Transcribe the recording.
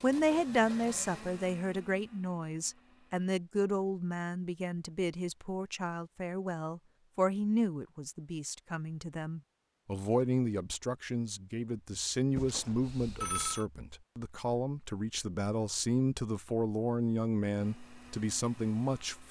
When they had done their supper, they heard a great noise, and the good old man began to bid his poor child farewell, for he knew it was the beast coming to them. Avoiding the obstructions gave it the sinuous movement of a serpent. The column to reach the battle seemed to the forlorn young man to be something much